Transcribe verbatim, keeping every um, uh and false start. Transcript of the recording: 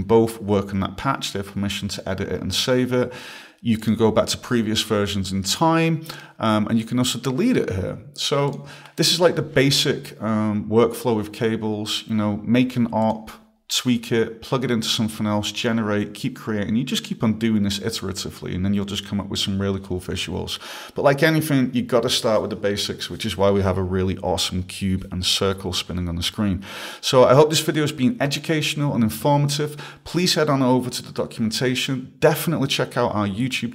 both work on that patch. They have permission to edit it and save it. You can go back to previous versions in time, um, and you can also delete it here. So this is like the basic um, workflow with cables. You know, make an op, tweak it, plug it into something else, generate, keep creating. You just keep on doing this iteratively, and then you'll just come up with some really cool visuals. But like anything, you got to start with the basics, which is why we have a really awesome cube and circle spinning on the screen. So I hope this video has been educational and informative. Please head on over to the documentation. Definitely check out our YouTube